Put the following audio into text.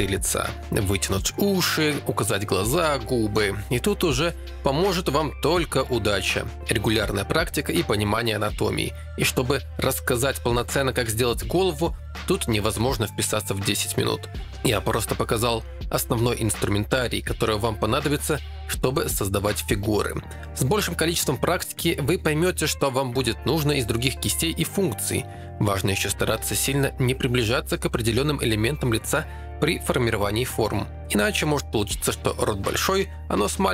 лица. Вытянуть уши, указать глаза, губы. И тут уже поможет вам только удача, регулярная практика и понимание анатомии. И чтобы рассказать полноценно, как сделать голову, тут невозможно вписаться в 10 минут. Я просто показал основной инструментарий, который вам понадобится, чтобы создавать фигуры. С большим количеством практики вы поймете, что вам будет нужно из других кистей и функций. Важно еще стараться сильно не приближаться к определенным элементам лица при формировании форм. Иначе может получиться, что рот большой, а нос маленький.